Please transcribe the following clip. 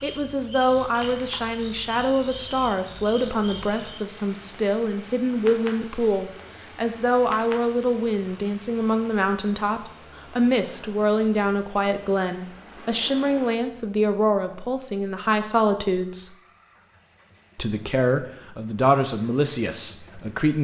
It was as though I were the shining shadow of a star afloat upon the breast of some still and hidden woodland pool, as though I were a little wind dancing among the mountain tops, a mist whirling down a quiet glen, a shimmering lance of the aurora pulsing in the high solitudes. To the care of the daughters of Milesius, a Cretan